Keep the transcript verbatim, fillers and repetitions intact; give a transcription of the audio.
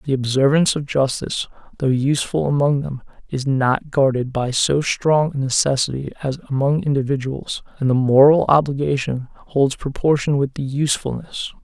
The observance of justice, though useful among them, is not guarded by so strong a necessity as among individuals, and the moral obligation holds proportion with the usefulness.